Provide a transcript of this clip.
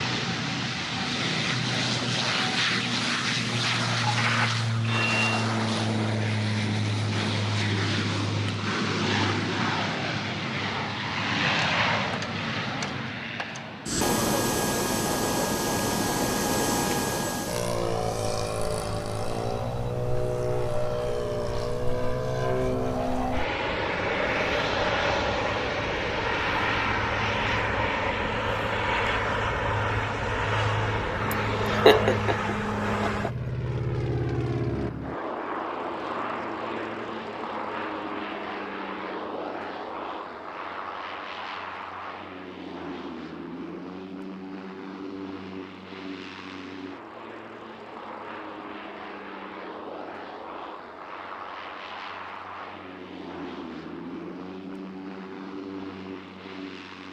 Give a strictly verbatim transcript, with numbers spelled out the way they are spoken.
(no speech)